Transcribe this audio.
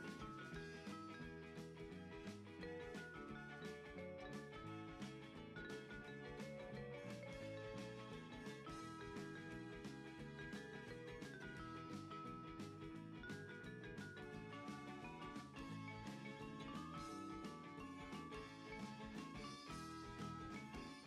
(no speech)